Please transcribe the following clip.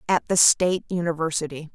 at the State University.